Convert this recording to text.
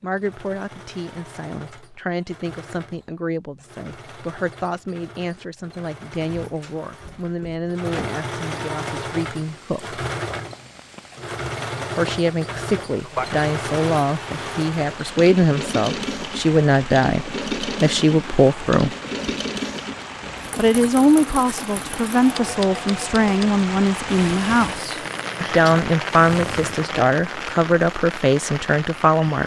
Margaret poured out the tea in silence, trying to think of something agreeable to say, but her thoughts made answer something like Daniel O'Rourke when the man in the moon asked him to get off his reaping hook. For she had been sickly, dying so long that he had persuaded himself she would not die, that she would pull through. But it is only possible to prevent the soul from straying when one is in the house. Down and fondly kissed his daughter, covered up her face, and turned to follow Margaret.